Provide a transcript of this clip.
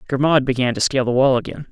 Grimmaud began to scale the wall again.